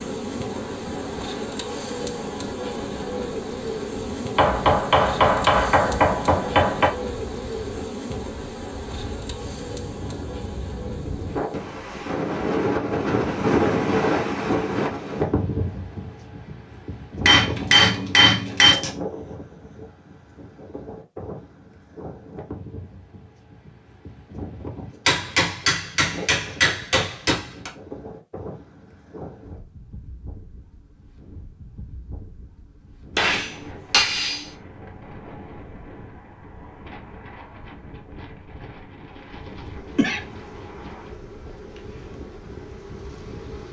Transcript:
(no speech)